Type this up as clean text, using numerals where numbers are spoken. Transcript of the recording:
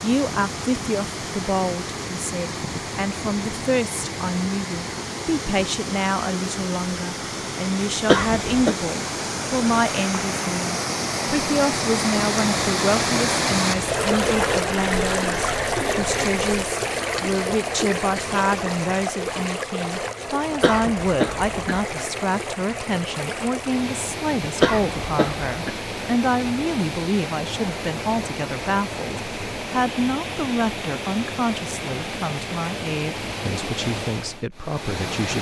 "You are Frithiof the Bold," he said, "and from the first I knew you. Be patient now a little longer, and you shall have Ingeborg, for my end is near." Frithiof was now one of the wealthiest and most envied of landowners, whose treasures were richer by far than those of any king. Try as I would, I could not distract her attention or gain the slightest hold upon her, and I really believe I should have been altogether baffled, had not the rector unconsciously come to my aid. "That is what she thinks it proper that you should